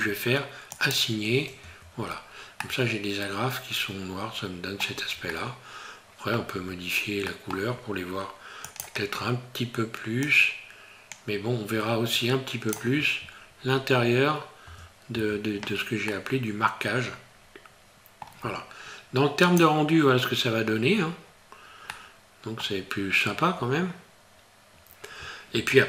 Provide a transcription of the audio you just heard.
Je vais faire assigner, voilà. Comme ça j'ai des agrafes qui sont noires, ça me donne cet aspect-là. Après on peut modifier la couleur pour les voir peut-être un petit peu plus. Mais bon, on verra aussi un petit peu plus l'intérieur de ce que j'ai appelé du marquage. Voilà. Dans le terme de rendu, voilà ce que ça va donner. Hein. Donc c'est plus sympa quand même. Et puis